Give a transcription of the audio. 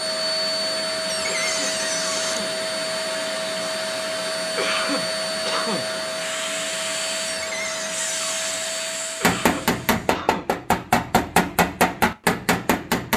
(no speech)